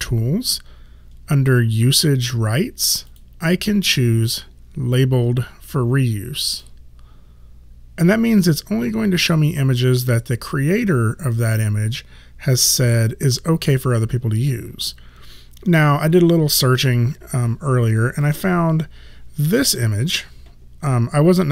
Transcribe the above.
Tools, under Usage Rights, I can choose Labeled for Reuse. And that means it's only going to show me images that the creator of that image has said is okay for other people to use. Now, I did a little searching earlier, and I found this image. I wasn't